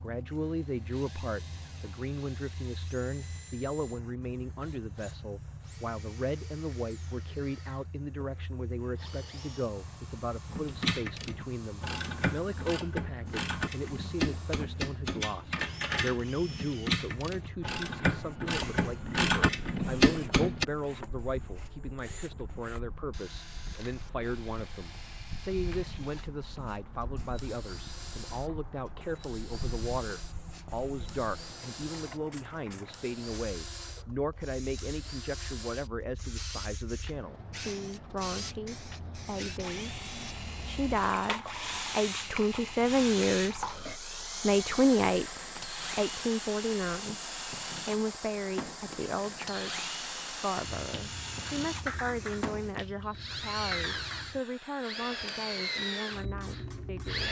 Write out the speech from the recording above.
Gradually they drew apart, the green one drifting astern, the yellow one remaining under the vessel, while the red and the white were carried out in the direction where they were expected to go, with about a foot of space between them. Melick opened the package, and it was seen that Featherstone had lost. There were no jewels, but 1 or 2 sheets of something that looked like paper. I loaded both barrels of the rifle, keeping my pistol for another purpose, and then fired one of them. Saying this, he went to the side, followed by the others, and all looked out carefully over the water. All was dark, and even the glow behind was fading away, nor could I make any conjecture whatever as to the size of the channel. Raunchy, A.B. She died, aged 27 years, May 28, 1849, and was buried at the Old Church, Scarborough. You must defer the enjoyment of your hospitality to the return of longer days and warmer nights.